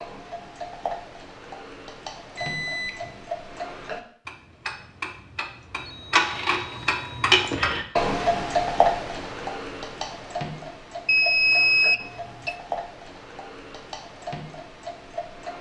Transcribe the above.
(no speech)